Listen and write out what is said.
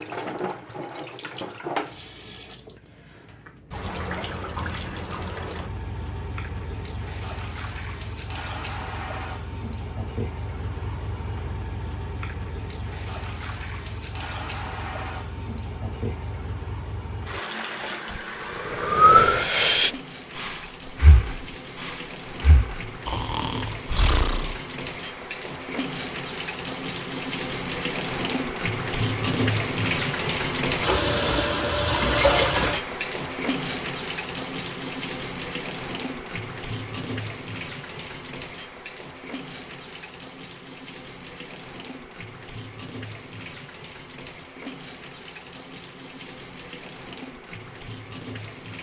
(no speech)